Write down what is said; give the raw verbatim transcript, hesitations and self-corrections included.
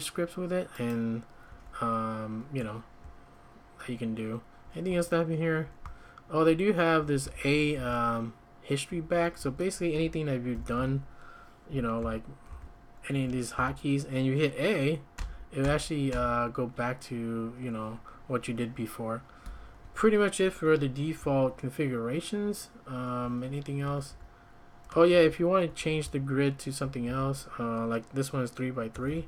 scripts with it, and um, you know, that you can do. Anything else that happened here? Oh, they do have this A um, history back. So basically anything that you've done, you know, like any of these hotkeys, and you hit A, it will actually uh, go back to, you know, what you did before. Pretty much it for the default configurations. Um, anything else? Oh yeah, if you want to change the grid to something else, uh, like this one is three by three,